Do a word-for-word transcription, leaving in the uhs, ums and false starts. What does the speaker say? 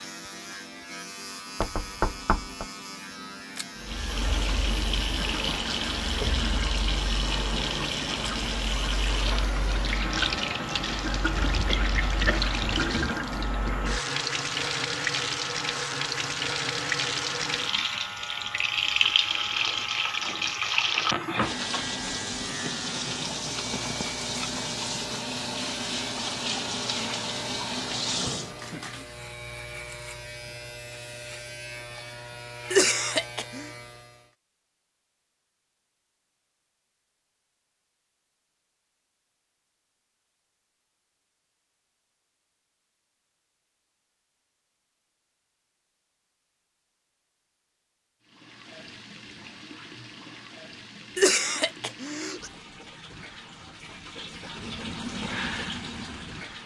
(no speech)